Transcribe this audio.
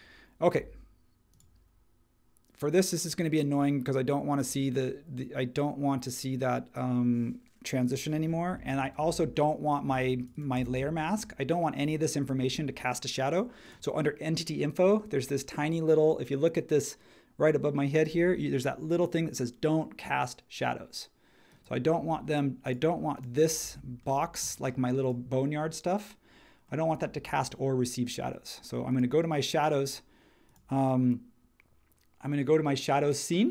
Okay. For this is going to be annoying because I don't want to see that transition anymore, and I also don't want my layer mask. I don't want any of this information to cast a shadow. So under entity info, there's this tiny little, if you look at this right above my head here, there's that little thing that says don't cast shadows. So I don't want this box, like my little boneyard stuff, I don't want that to cast or receive shadows. So I'm going to go to my shadows. I'm going to go to my shadows scene,